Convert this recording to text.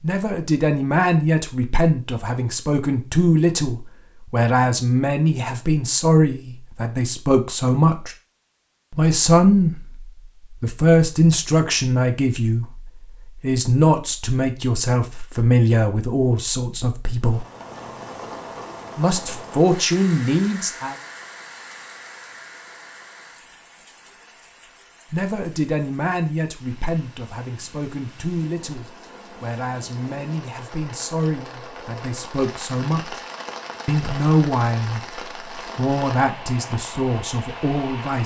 Never did any man yet repent of having spoken too little, whereas many have been sorry that they spoke so much. My son, the first instruction I give you is not to make yourself familiar with all sorts of people. Must fortune needs add? Never did any man yet repent of having spoken too little, whereas many have been sorry that they spoke so much. Drink no wine, for that is the source of all vice.